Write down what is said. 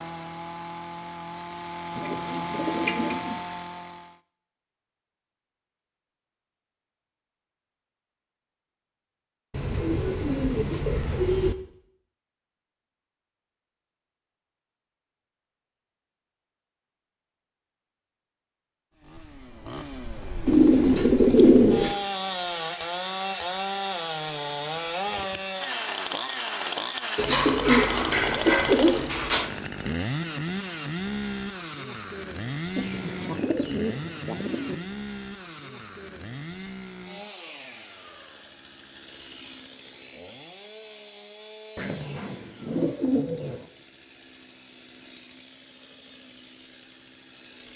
(no speech)